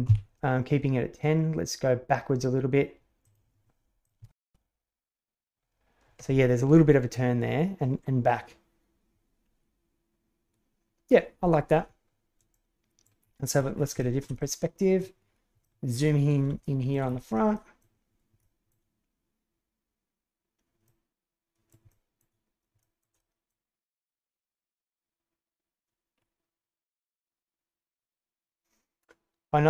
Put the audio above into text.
keeping it at 10. Let's go backwards a little bit. So yeah, there's a little bit of a turn there and back. Yeah, I like that. Let's get a different perspective. Zoom in here on the front. I know